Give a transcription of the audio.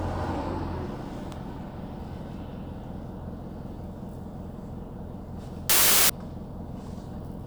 (no speech)